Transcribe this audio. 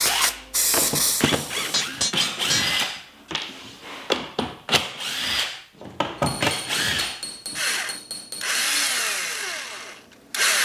(no speech)